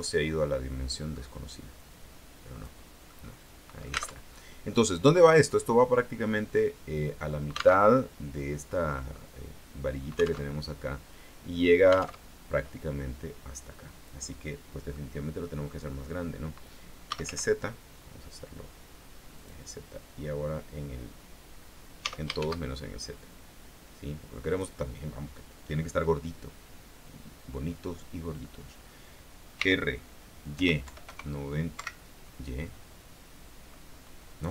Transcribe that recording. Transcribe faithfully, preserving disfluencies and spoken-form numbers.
se ha ido a la dimensión desconocida. Pero no, no, ahí está. Entonces, ¿dónde va esto? Esto va prácticamente eh, a la mitad de esta eh, varillita que tenemos acá y llega prácticamente hasta acá. Así que, pues definitivamente lo tenemos que hacer más grande, ¿no? Ese Z, vamos a hacerlo Z y ahora en el en todos menos en el Z. ¿Sí? Lo queremos también, vamos, tiene que estar gordito, bonitos y gorditos. R, Y, noventa, Y.